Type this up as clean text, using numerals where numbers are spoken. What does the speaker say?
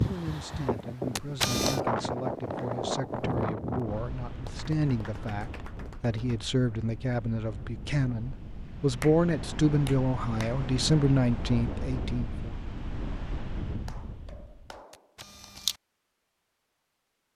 Napoleon Stanton, whom President Lincoln selected for his Secretary of War, notwithstanding the fact that he had served in the cabinet of Buchanan, was born at Steubenville, Ohio, December 19, 1840.